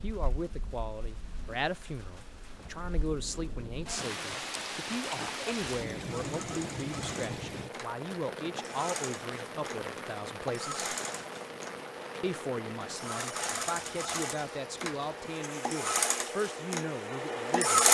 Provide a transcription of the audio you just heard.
You are with equality, or at a funeral, or trying to go to sleep when you ain't sleeping. If you are anywhere where it won't be a distraction, why you will itch all over in upward of 1,000 places. Before you, my snotty, if I catch you about that school, I'll tell you good. First, you know you'll get religion.